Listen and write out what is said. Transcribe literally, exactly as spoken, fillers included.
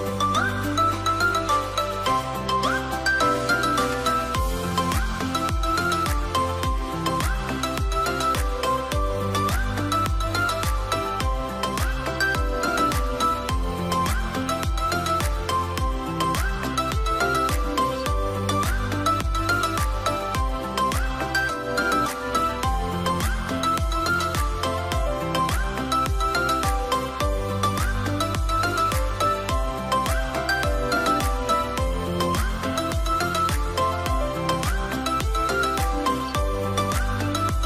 (no speech)